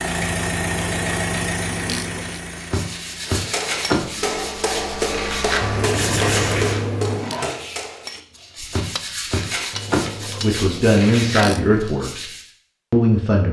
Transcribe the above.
which was done inside the earthwork. Rolling thunder.